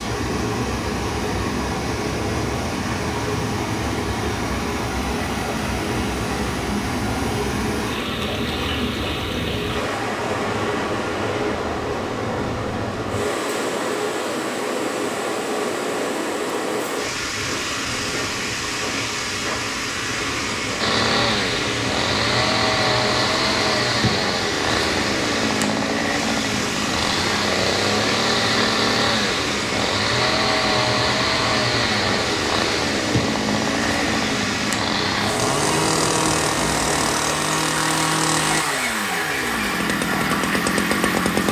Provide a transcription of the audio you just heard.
(no speech)